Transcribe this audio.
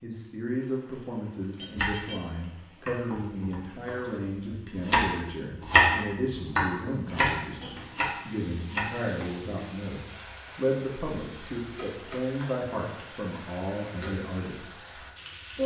His series of performances in this line cover the entire range of piano literature, in addition to his own compositions, given entirely without notes, led the public to expect playing by heart from all other artists.